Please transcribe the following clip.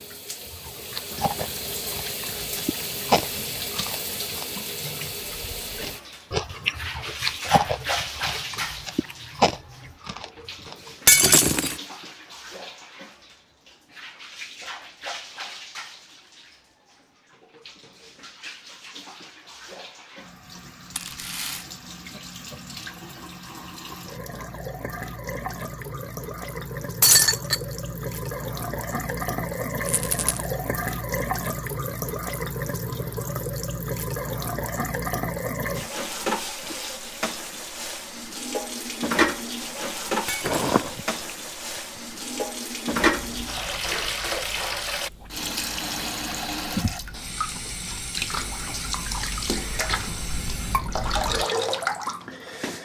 (no speech)